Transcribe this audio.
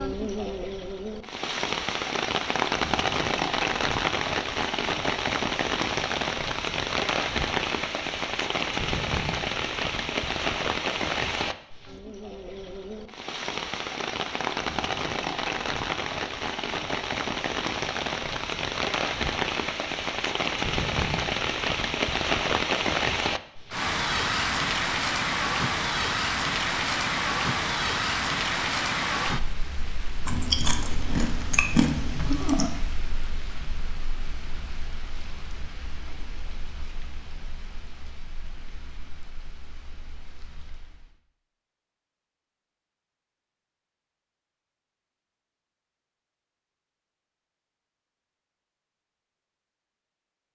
(no speech)